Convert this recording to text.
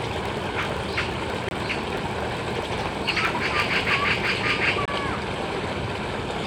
(no speech)